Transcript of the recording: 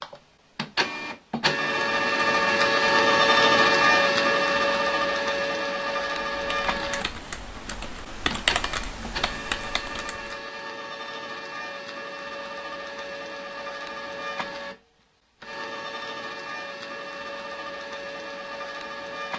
(no speech)